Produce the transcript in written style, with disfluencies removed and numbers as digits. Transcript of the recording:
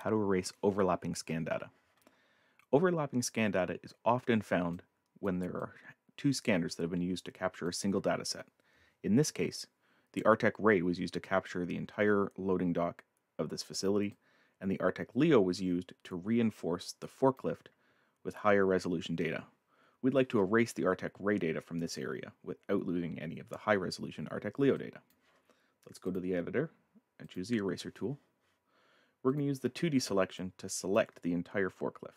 How to erase overlapping scan data. Overlapping scan data is often found when there are two scanners that have been used to capture a single data set. In this case, the Artec Ray was used to capture the entire loading dock of this facility, and the Artec Leo was used to reinforce the forklift with higher resolution data. We'd like to erase the Artec Ray data from this area without losing any of the high resolution Artec Leo data. Let's go to the editor and choose the eraser tool. We're going to use the 2D selection to select the entire forklift.